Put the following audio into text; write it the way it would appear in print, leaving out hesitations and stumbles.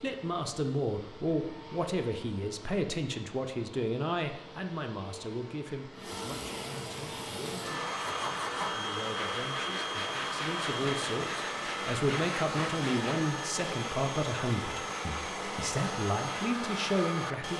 Let Master More, or whatever he is, pay attention to what he is doing, and I and my master will give him as much accidents of all sorts as would make up not only 1 second part but 100. Is that likely to show him gratitude?